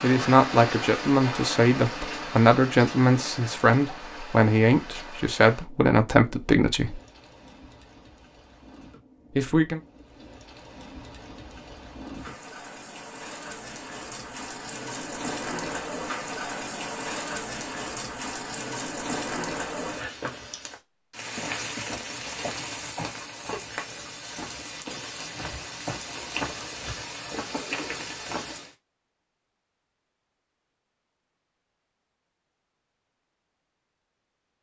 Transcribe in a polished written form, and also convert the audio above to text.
It is not like a gentleman to say that another gentleman's his friend when he ain't, she said with an attempt at dignity. If we can...